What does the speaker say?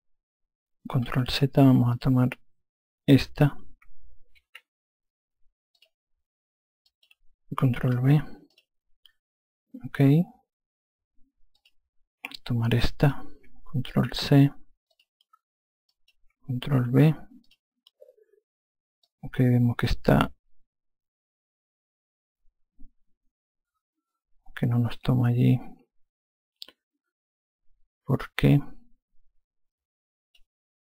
control Z, vamos a tomar esta, control V, ok, tomar esta, control C, control V, ok, vemos que está, que no nos toma allí, ¿por qué?